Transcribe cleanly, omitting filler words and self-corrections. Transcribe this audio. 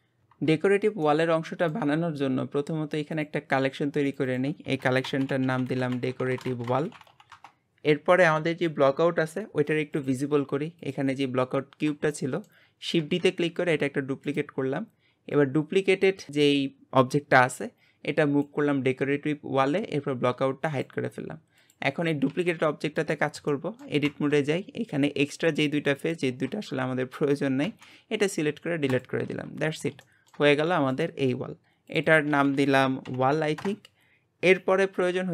Decorative ওয়ালের অংশটা বানানোর জন্য প্রথমত এখানে একটা কালেকশন তৈরি করে নিই। এই কালেকশনটার নাম দিলাম ডেকোরেটিভ ওয়াল। এরপরে আমাদের যে ব্লকআউট আছে ওইটার একটু ভিজিবল করি। এখানে যে ব্লকআউট কিউবটা ছিল শিফট ডিতে ক্লিক করে এটা একটা ডুপ্লিকেট করলাম। এবার ডুপ্লিকেটেড যেই অবজেক্টটা আছে এটা মুভ করলাম ডেকোরেটিভ ওয়ালে, এরপর ব্লকআউটটা হাইড করে ফেললাম। এখন এই ডুপ্লিকেটেড অবজেক্টটাতে কাজ করব। এডিট মোডে যাই, এখানে এক্সট্রা যেই দুইটা ফেস এই দুইটা আসলে আমাদের প্রয়োজন নেই, এটা সিলেক্ট করে ডিলিট করে দিলাম। দ্যাটস ইট, হয়ে গেল আমাদের এই ওয়াল। এটার নাম দিলাম ওয়াল আই থিঙ্ক। এরপরে প্রয়োজন